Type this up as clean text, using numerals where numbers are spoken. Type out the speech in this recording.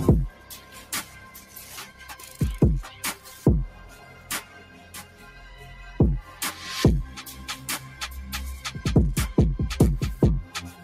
(no speech)